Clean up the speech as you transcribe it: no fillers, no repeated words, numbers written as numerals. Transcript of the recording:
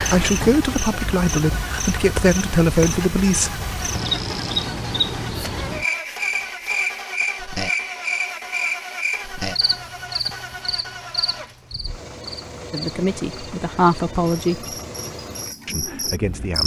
I shall go to the public library and get them to telephone for the police. The committee, with a half apology. Against the